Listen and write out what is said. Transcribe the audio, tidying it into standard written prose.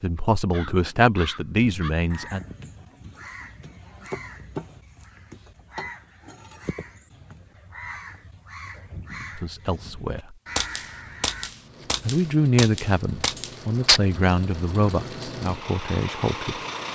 impossible to establish that these remains elsewhere. As we drew near the cavern, on the playground of the robots, our cortege halted.